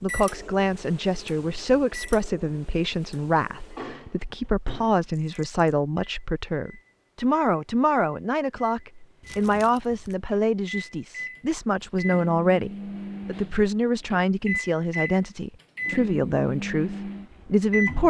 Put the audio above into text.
Lecoq's glance and gesture were so expressive of impatience and wrath that the keeper paused in his recital, much perturbed. Tomorrow, at 9 o'clock, in my office in the Palais de Justice. This much was known already, that the prisoner was trying to conceal his identity. Trivial, though, in truth. It is of importance